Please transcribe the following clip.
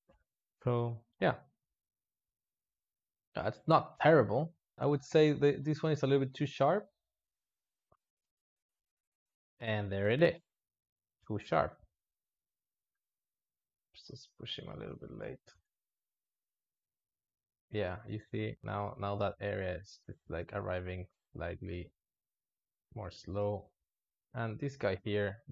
So yeah, it's not terrible. I would say that this one is a little bit too sharp. And there it is, too sharp. Just push him a little bit late. Yeah, you see now that area is like arriving slightly more slow. And this guy here,